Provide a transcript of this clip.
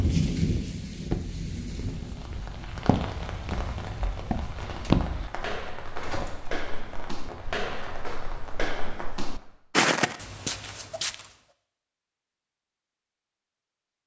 (no speech)